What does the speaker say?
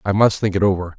I must think it over.